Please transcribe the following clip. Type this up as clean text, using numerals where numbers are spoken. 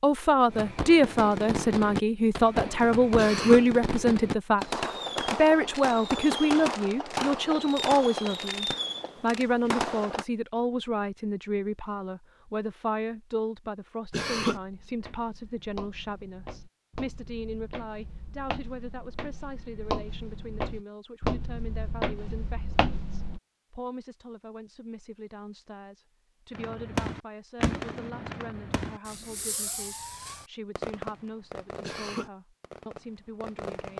"Oh, father, dear father," said Maggie, who thought that terrible word really represented the fact. "Bear it well, because we love you. Your children will always love you." Maggie ran on before to see that all was right in the dreary parlour, where the fire, dulled by the frosty sunshine, seemed part of the general shabbiness. Mr. Dean, in reply, doubted whether that was precisely the relation between the two mills which would determine their value as investments. Poor Mrs. Tulliver went submissively downstairs. To be ordered about by a servant was the last remnant of her household dignities. She would soon have no servant to call her. Not seem to be wandering again,